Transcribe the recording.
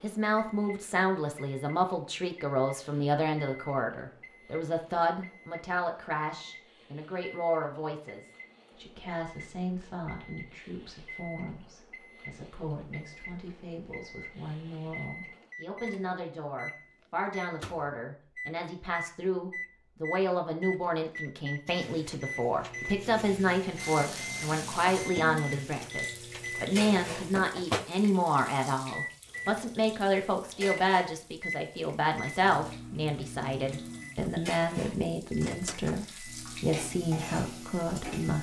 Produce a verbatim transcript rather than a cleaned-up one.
His mouth moved soundlessly as a muffled shriek arose from the other end of the corridor. There was a thud, a metallic crash, and a great roar of voices. It should cast the same thought in troops of forms, as a poet makes twenty fables with one moral. He opened another door, far down the corridor, and as he passed through, the wail of a newborn infant came faintly to the fore. He picked up his knife and fork and went quietly on with his breakfast. But Nan could not eat any more at all. Mustn't make other folks feel bad just because I feel bad myself, Nan decided. And the man that made the minster, he had seen how it could and must